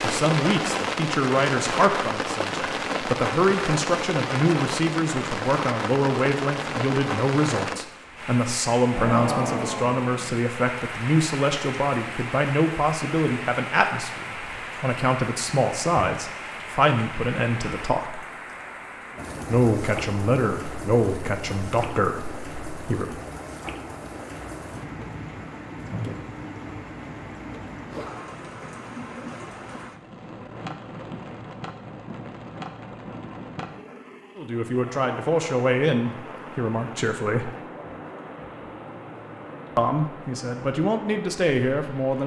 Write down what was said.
For some weeks, the feature writers harped on the subject, but the hurried construction of new receivers which would work on a lower wavelength yielded no results, and the solemn pronouncements of astronomers to the effect that the new celestial body could by no possibility have an atmosphere, on account of its small size, finally put an end to the talk. "No catch 'em letter, no catch 'em doctor," he wrote. "It'll do if you had tried to force your way in," he remarked cheerfully. "He said, "but you won't need to stay here for more than